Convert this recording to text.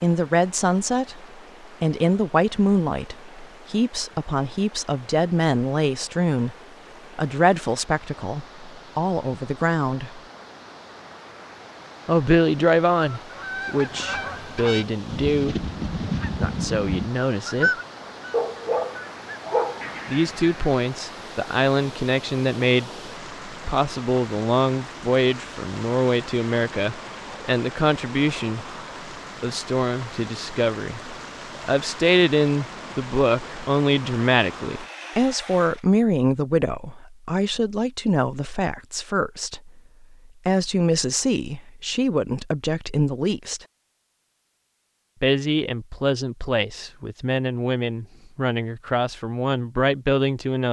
In the red sunset, and in the white moonlight, heaps upon heaps of dead men lay strewn, a dreadful spectacle, all over the ground. "Oh, Billy, drive on," which Billy didn't do, not so you'd notice it. These 2 points, the island connection that made possible the long voyage from Norway to America, and the contribution of Storm to discovery, I've stated in the book only dramatically. As for marrying the widow, I should like to know the facts first. As to Mrs. C., she wouldn't object in the least. Busy and pleasant place, with men and women running across from one bright building to another.